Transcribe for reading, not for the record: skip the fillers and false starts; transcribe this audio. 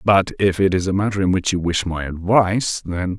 But if it is a matter in which you wish my advice, then